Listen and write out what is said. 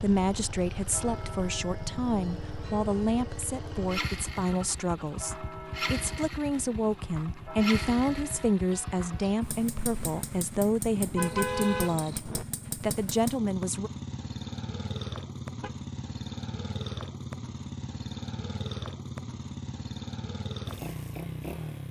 The magistrate had slept for a short time, while the lamp set forth its final struggles. Its flickerings awoke him, and he found his fingers as damp and purple as though they had been dipped in blood. That the gentleman was...